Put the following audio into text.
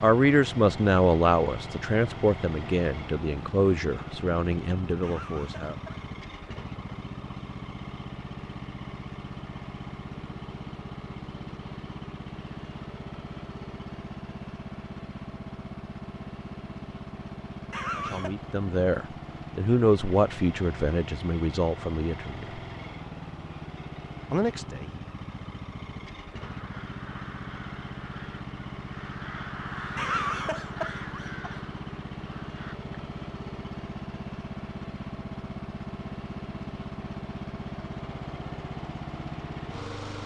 Our readers must now allow us to transport them again to the enclosure surrounding M. de Villefort's house. I shall meet them there, and who knows what future advantages may result from the interview. On the next day,